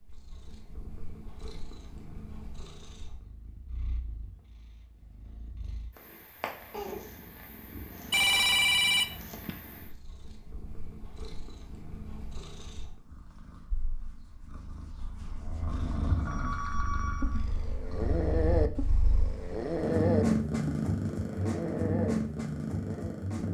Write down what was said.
(no speech)